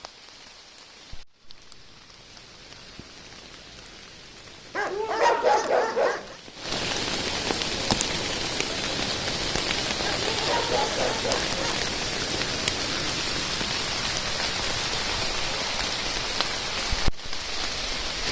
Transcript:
(no speech)